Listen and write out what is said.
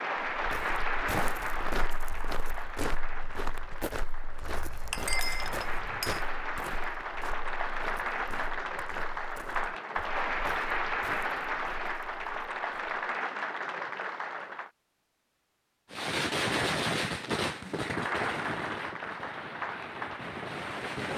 (no speech)